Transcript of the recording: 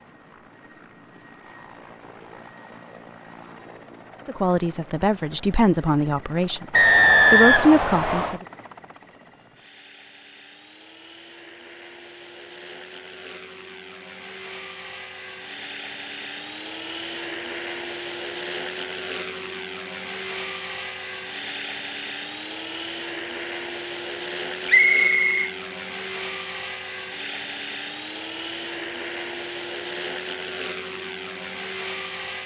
The qualities of the beverage depends upon the operation. The roasting of coffee for the